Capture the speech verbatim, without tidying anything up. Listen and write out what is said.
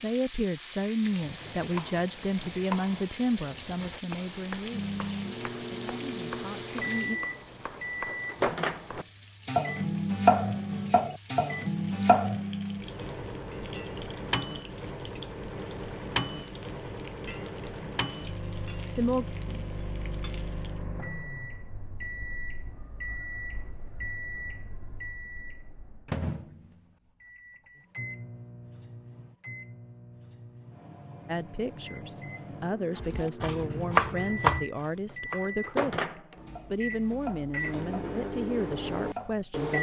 They appeared so near that we judged them to be among the timber of some of the neighboring roofs. The more bad pictures, others because they were warm friends of the artist or the critic, but even more men and women went to hear the sharp questions